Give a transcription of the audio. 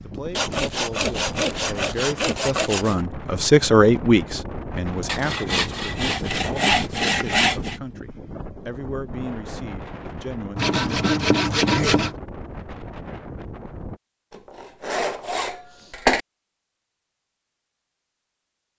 The play also avoided a very successful run of 6 or 8 weeks, and was afterwards produced in all the 60 states of the country, everywhere being received with genuine enthusiasm.